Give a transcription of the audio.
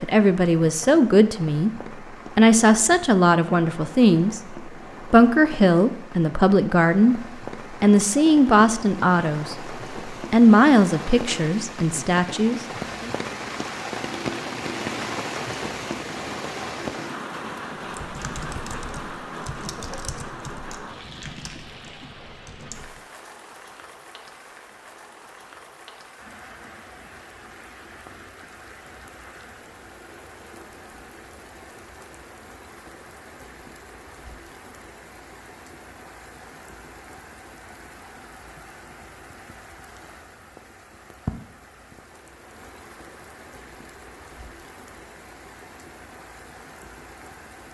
But everybody was so good to me, and I saw such a lot of wonderful things. Bunker Hill, and the public garden, and the seeing Boston autos, and miles of pictures and statues.